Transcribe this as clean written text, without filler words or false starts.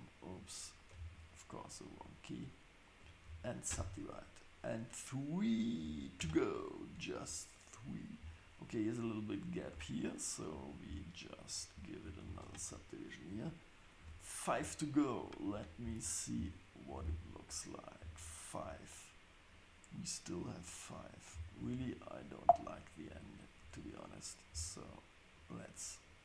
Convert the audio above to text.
oops, of course the wrong key, and subdivide. And 3 to go, just 3. Okay, here's a little bit gap here, so we just give it another subdivision here. 5 to go. Let me see what it looks like. 5. We still have 5. Really, I don't like the end, to be honest. So let's